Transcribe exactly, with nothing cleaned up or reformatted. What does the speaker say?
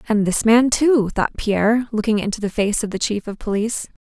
And this man too, thought Pierre, looking into the face of the chief of police.